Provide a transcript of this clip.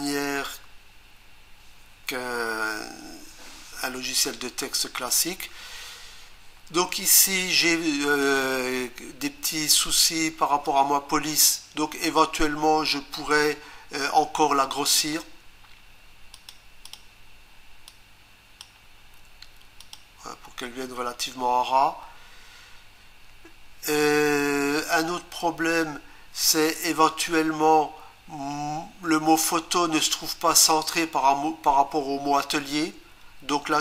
manière qu'un logiciel de texte classique. Donc ici j'ai des petits soucis par rapport à ma police, donc éventuellement je pourrais encore la grossir. Voilà, pour qu'elle vienne relativement ras. Un autre problème, c'est éventuellement le mot photo ne se trouve pas centré par rapport au mot atelier. Donc là